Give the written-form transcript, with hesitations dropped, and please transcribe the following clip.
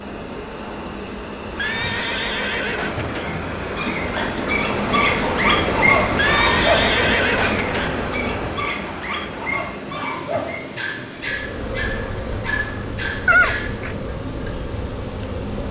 (no speech)